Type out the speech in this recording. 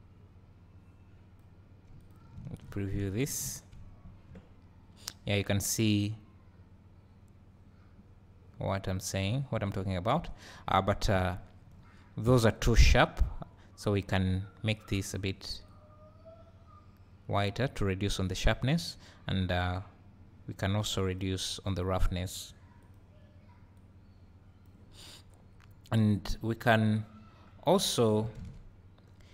Let's preview this. Yeah, you can see what I'm saying, what I'm talking about. But those are too sharp, so we can make this a bit whiter to reduce on the sharpness, and we can also reduce on the roughness. And we can also